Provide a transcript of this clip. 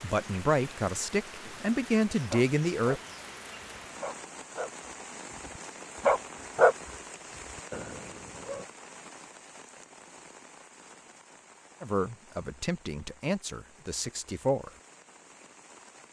Button Bright got a stick and began to dig in the earth. Of attempting to answer the 64.